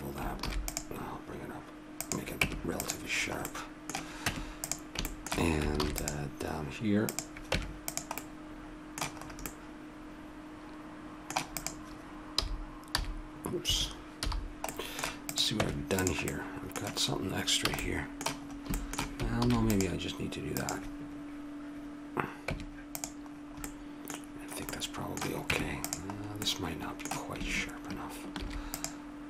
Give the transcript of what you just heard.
pull that. Now I'll bring it up, make it relatively sharp. And down here, oops, let's see what I've done here. I've got something extra here. I don't know, maybe I just need to do that. I think that's probably okay. This might not be quite sharp enough.